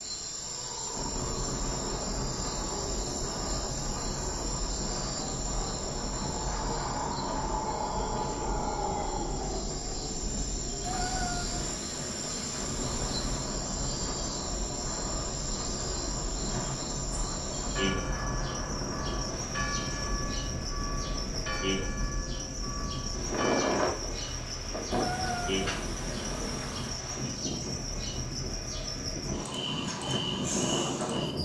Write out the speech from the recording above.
(no speech)